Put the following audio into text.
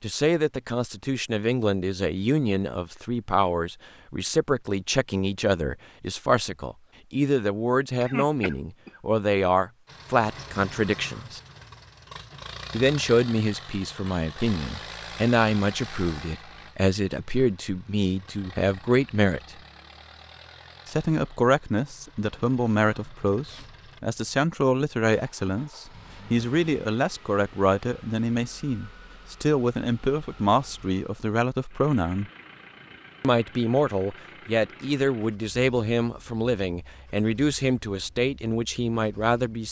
To say that the Constitution of England is a union of three powers reciprocally checking each other is farcical. Either the words have no meaning, or they are flat contradictions. He then showed me his piece for my opinion, and I much approved it, as it appeared to me to have great merit. Setting up correctness, that humble merit of prose, as the central literary excellence, he is really a less correct writer than he may seem, still with an imperfect mastery of the relative pronoun. Might be mortal, yet either would disable him from living, and reduce him to a state in which he might rather be